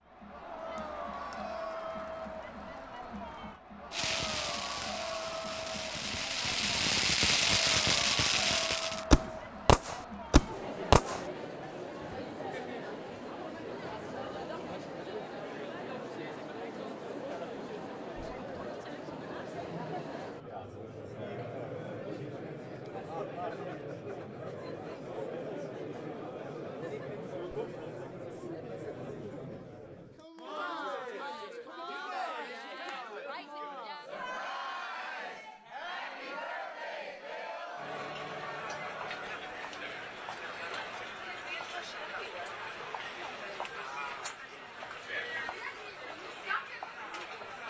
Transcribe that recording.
(no speech)